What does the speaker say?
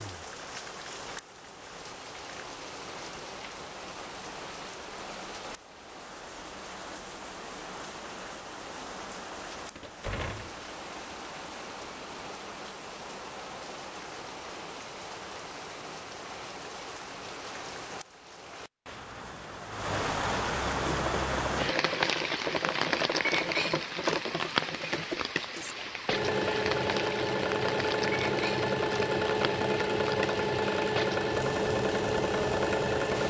(no speech)